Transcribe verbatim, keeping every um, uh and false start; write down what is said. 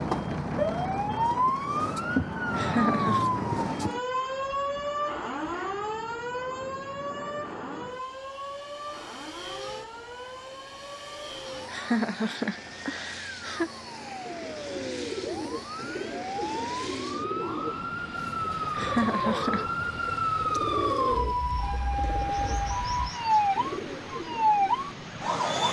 (no speech)